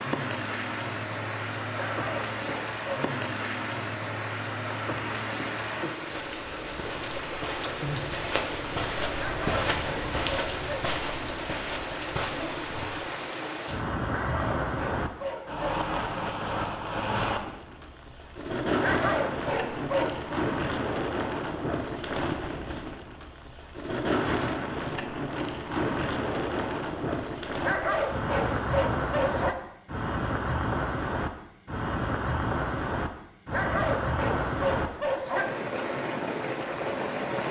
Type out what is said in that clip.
(no speech)